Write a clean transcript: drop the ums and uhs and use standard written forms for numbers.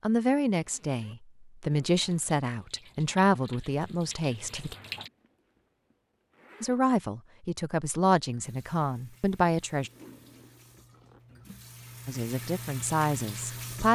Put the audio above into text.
On the very next day, the magician set out and traveled with the utmost haste to the king's arrival. He took up his lodgings in a khan, opened by a treasure of different sizes.